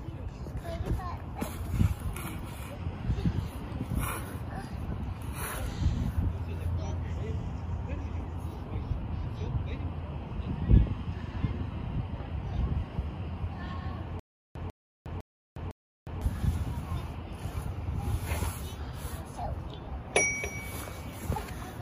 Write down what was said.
(no speech)